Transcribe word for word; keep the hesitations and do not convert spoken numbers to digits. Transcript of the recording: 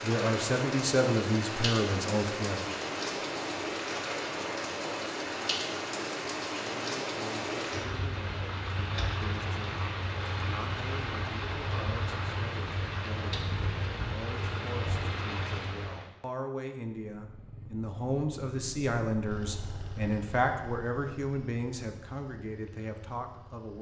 There are seventy-seven of these parallels altogether. Faraway India, in the homes of the Sea Islanders, and in fact wherever human beings have congregated, they have talked of a